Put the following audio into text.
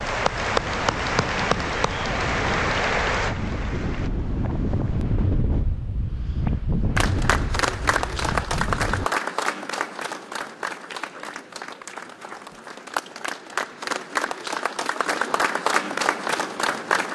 (no speech)